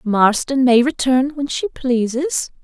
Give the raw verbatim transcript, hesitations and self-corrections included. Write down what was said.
Marston may return when she pleases.